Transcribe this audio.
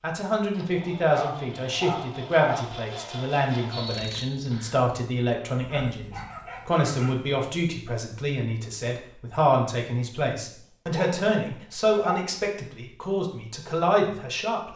At 150,000 feet, I shifted the gravity plates to the landing combinations and started the electronic engines. Coniston would be off duty presently, Anita said, with Hahn taking his place. And her turning so unexpectedly caused me to collide with her sharply.